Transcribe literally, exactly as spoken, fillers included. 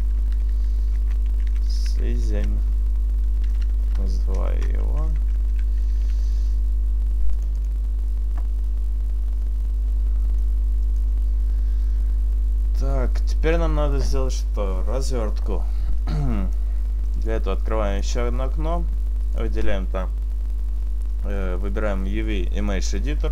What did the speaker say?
семь. Сдвоила. Так, теперь нам надо сделать что? Развертку. Для этого открываем еще одно окно. Выделяем там. Э, выбираем ю ви Image Editor.